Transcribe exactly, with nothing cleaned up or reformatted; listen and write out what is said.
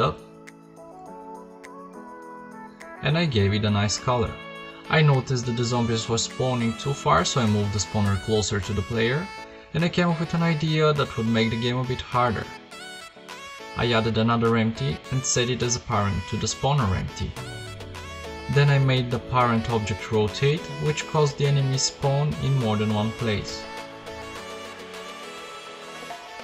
up and I gave it a nice color. I noticed that the zombies were spawning too far, so I moved the spawner closer to the player, and I came up with an idea that would make the game a bit harder. I added another empty and set it as a parent to the spawner empty. Then I made the parent object rotate, which caused the enemy spawn in more than one place.